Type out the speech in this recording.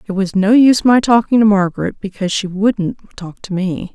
It was no use my talking to Margaret because she wouldn't talk to me.